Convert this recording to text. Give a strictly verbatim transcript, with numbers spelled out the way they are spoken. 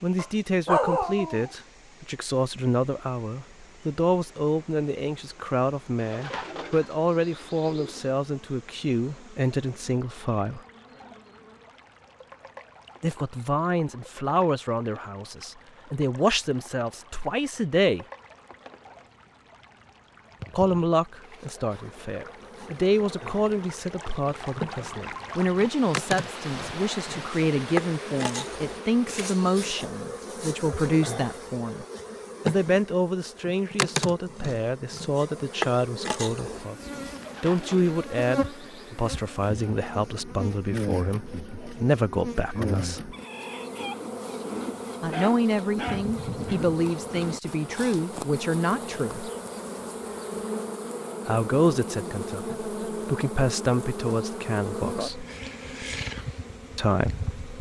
When these details were completed, which exhausted another hour, the door was opened and the anxious crowd of men, who had already formed themselves into a queue, entered in single file. They've got vines and flowers around their houses, and they wash themselves twice a day. Call 'em luck and starting fair. A day was accordingly set apart for the christening. When original substance wishes to create a given form, it thinks of the motion which will produce that form. As they bent over the strangely assorted pair, they saw that the child was cold and phosphorus. Don't you, he would add, apostrophizing the helpless bundle before him, never go back on us. Not knowing everything, he believes things to be true which are not true. How goes it, said Kentucky, looking past Stumpy towards the candle box. Time.